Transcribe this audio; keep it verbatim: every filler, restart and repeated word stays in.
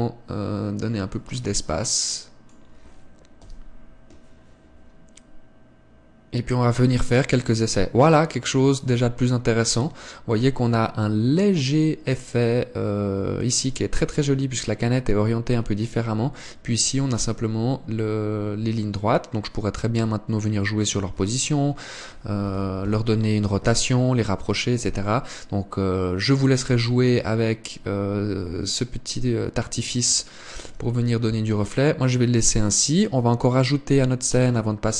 euh, donner un peu plus d'espace. Et puis on va venir faire quelques essais. Voilà, quelque chose déjà de plus intéressant. Vous voyez qu'on a un léger effet euh, ici qui est très très joli puisque la canette est orientée un peu différemment. Puis ici on a simplement le, les lignes droites. Donc je pourrais très bien maintenant venir jouer sur leur position, euh, leur donner une rotation, les rapprocher, et cetera. Donc euh, je vous laisserai jouer avec euh, ce petit euh, artifice pour venir donner du reflet. Moi je vais le laisser ainsi. On va encore ajouter à notre scène avant de passer